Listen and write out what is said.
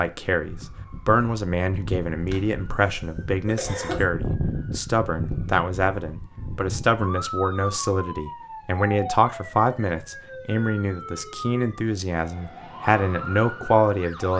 like Carrie's. Burton was a man who gave an immediate impression of bigness and security. Stubborn, that was evident, but his stubbornness wore no solidity, and when he had talked for 5 minutes, Amory knew that this keen enthusiasm had in it no quality of